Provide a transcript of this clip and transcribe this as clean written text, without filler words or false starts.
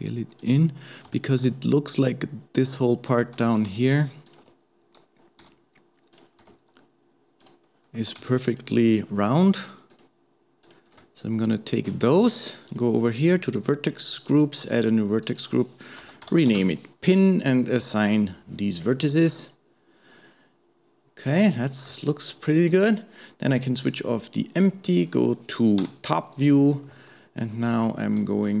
fill it in because it looks like this whole part down here is perfectly round. So I'm gonna take those, go over here to the vertex groups, add a new vertex group, rename it pin and assign these vertices. Okay, that looks pretty good. Then I can switch off the empty, go to top view, and now I'm going